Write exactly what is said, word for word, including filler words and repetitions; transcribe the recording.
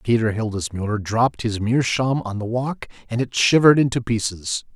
Peter Hildesmuller dropped his meerschaum on the walk, and it shivered into pieces.